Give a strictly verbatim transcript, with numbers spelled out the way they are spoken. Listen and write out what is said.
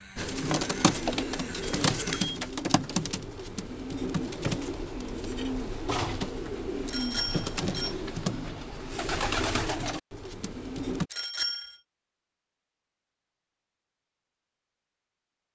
(no speech)